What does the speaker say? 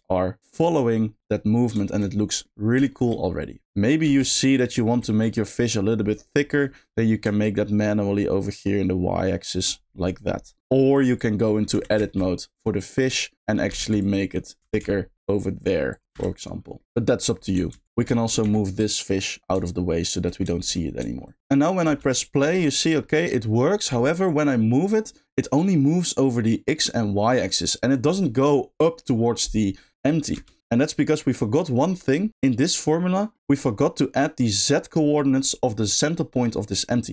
are following that movement and it looks really cool already. Maybe you see that you want to make your fish a little bit thicker, then you can make that manually over here in the y-axis like that. Or you can go into edit mode for the fish and actually make it thicker over there, for example. But that's up to you. We can also move this fish out of the way so that we don't see it anymore. And now when I press play, you see, okay, it works. However, when I move it, it only moves over the X and Y axis and it doesn't go up towards the empty. And that's because we forgot one thing. In this formula, we forgot to add the Z coordinates of the center point of this empty.